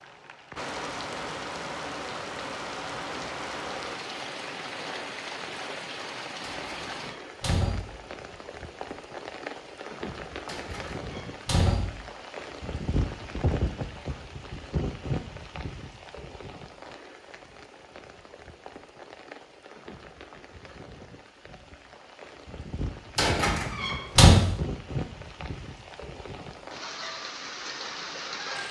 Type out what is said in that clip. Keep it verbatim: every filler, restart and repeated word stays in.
(no speech)